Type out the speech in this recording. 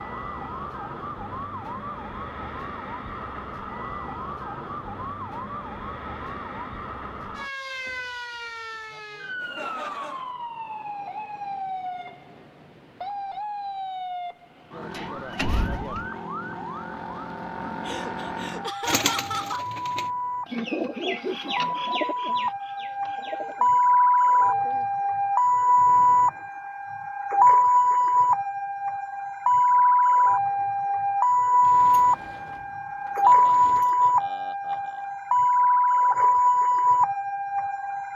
(no speech)